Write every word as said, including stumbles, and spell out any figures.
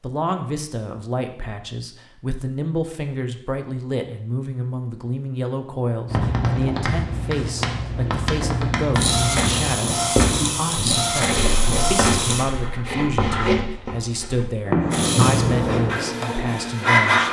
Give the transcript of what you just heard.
The long vista of light patches, with the nimble fingers brightly lit and moving among the gleaming yellow coils, and the intent face like the face of a ghost in shadow, the oddest effect. Faces came out of the confusion to it as he stood there, eyes met his and passed and vanished.